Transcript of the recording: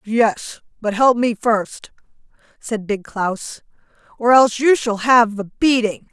"Yes, but help me first," said Big Klaus, "or else you shall have the beating."